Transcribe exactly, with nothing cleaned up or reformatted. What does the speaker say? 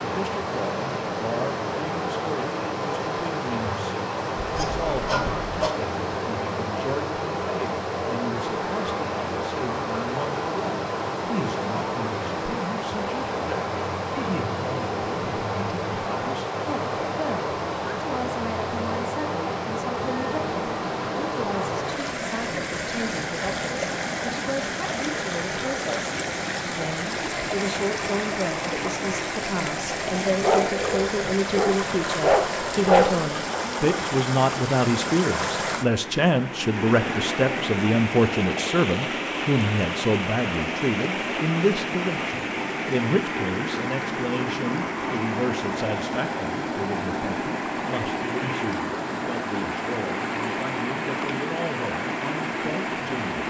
Crystal Ball, Barb, Green Skirt, Crystal Pinguins. It's all fun and stuff, and you can charge it to pay. And it's a plastic one, so no one will look. He's not going to scream since you got it. Did he call you and want you to promise? Oh, no. Otherwise I might have come myself and sold him the book. Otherwise he's too excited with changing possessions, and he grows quite anxious in the process. Then, with a short drawn breath that dismissed the past and very vivid fatal images in the future, he went on. Fix was not without his fears, lest chance should direct the steps of the unfortunate servant, whom he had so badly treated, in this direction; in which case an explanation, the reverse of satisfactory to the detective, must have ensued. But reassured on finding that they would all hope on quite genuine